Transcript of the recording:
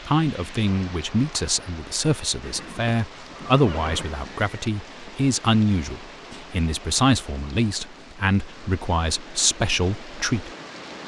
kind of thing which meets us under the surface of this affair, otherwise without gravity, is unusual, in this precise form at least, and requires special treatment.